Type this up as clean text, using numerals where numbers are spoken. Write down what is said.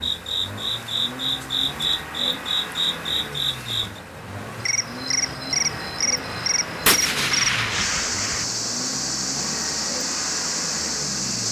(no speech)